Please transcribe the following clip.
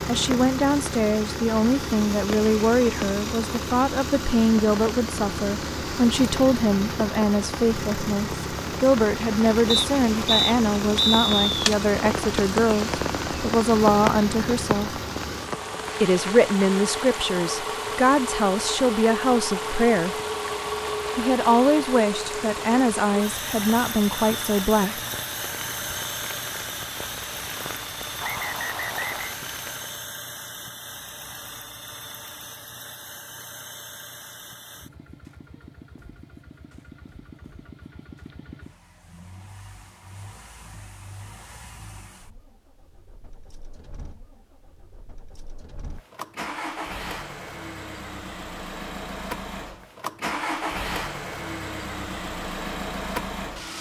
As she went downstairs, the only thing that really worried her was the thought of the pain Gilbert would suffer when she told him of Anna's faithlessness. Gilbert had never discerned that Anna was not like the other Exeter girls, but was a law unto herself. "It is written in the Scriptures, God's house shall be a house of prayer." He had always wished that Anna's eyes had not been quite so black.